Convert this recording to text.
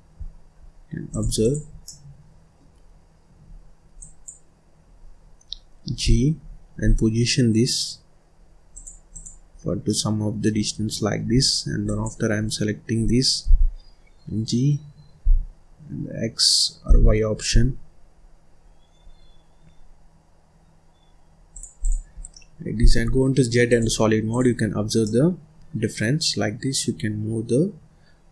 And observe G and position this to sum of the distance like this, and then after I am selecting this G and the X or Y option, like this, and go into Z and solid mode. You can observe the difference like this. You can move the